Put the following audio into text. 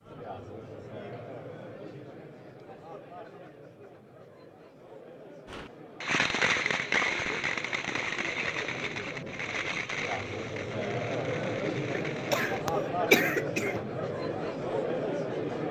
(no speech)